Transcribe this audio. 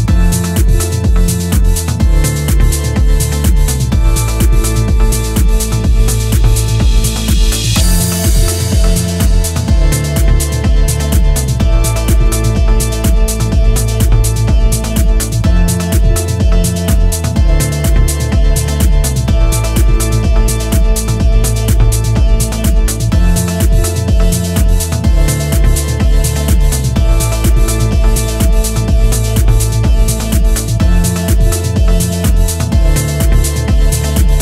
(no speech)